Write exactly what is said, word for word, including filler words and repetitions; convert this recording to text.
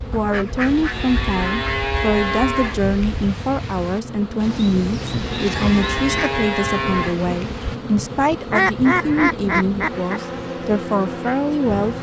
who are returning from home, Troy does the journey in four hours and twenty minutes with only three stoppages along the way. In spite of the inclement evening it was, therefore fairly well